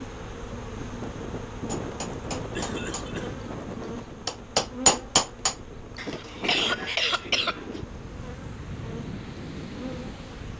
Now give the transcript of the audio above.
(no speech)